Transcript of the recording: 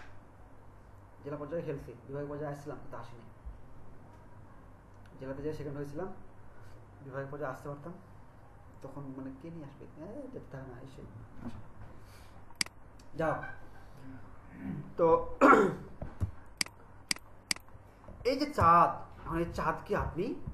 জেলা পর্যায়ে খেলছি, বিভাগ পর্যায়ে আসছিলাম কিন্তু আসিনি। জেলাতে যেয়ে সেকেন্ড হয়েছিলাম, বিভাগ পর্যায়ে আসতে পারতাম, তখন মানে কে নিয়ে আসবে, যেতে থাকে না এসে যাও। তো এই যে চাঁদ, এখন এই চাঁদকে আপনি